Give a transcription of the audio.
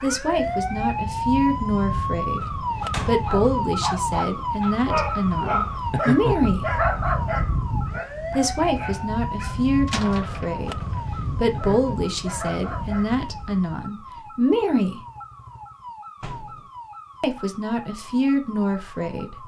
His wife was not afeard nor afraid, but boldly she said, and that anon, Mary! His wife was not afeard nor afraid, but boldly she said, and that anon, Mary! His wife was not afeard nor afraid,